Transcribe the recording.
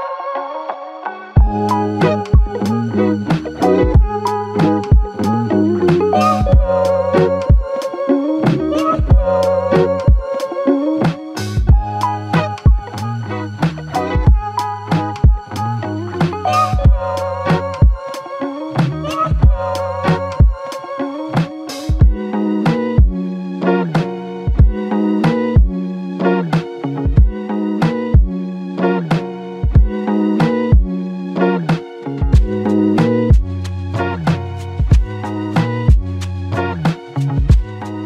(no speech)